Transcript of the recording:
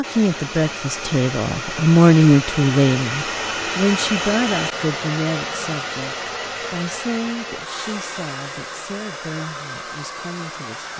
Walking at the breakfast table, a morning or two later, when she brought up the dramatic subject by saying that she saw that Sarah Bernhardt was coming to the